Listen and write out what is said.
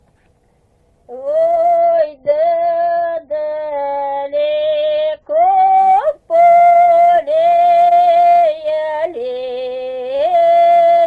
(no speech)